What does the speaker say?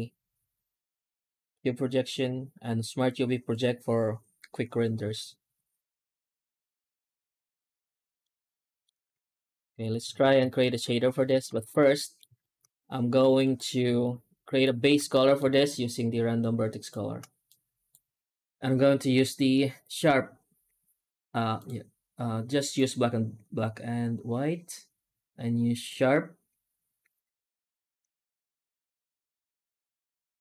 Cube projection and Smart UV Project for quick renders. Okay, let's try and create a shader for this, but first I'm going to create a base color for this using the random vertex color. I'm going to use the sharp, just use black and white, and use sharp.